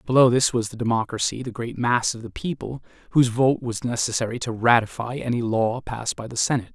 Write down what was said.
Below this was the democracy, the great mass of the people, whose vote was necessary to ratify any law passed by the Senate.